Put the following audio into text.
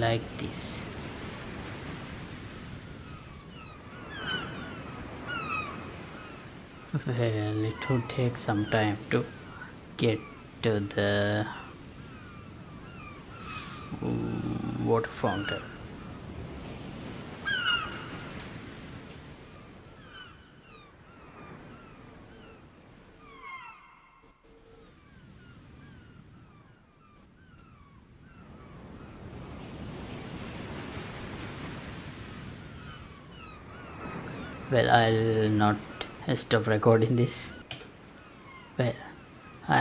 like this. Well, it would take some time to get to the water fountain. Well, I'll not stop recording this. Well,